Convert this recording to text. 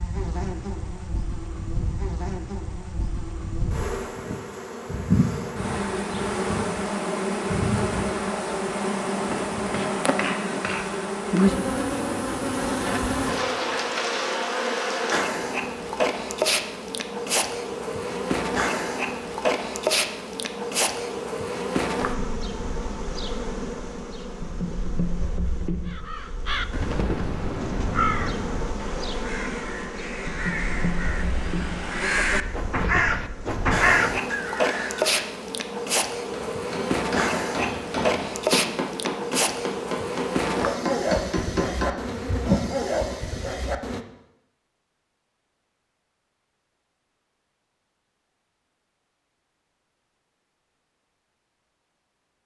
(no speech)